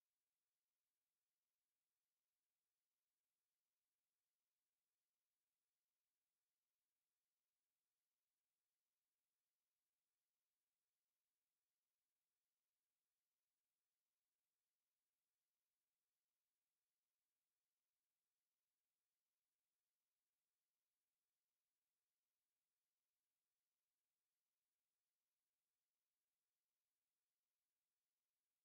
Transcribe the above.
(no speech)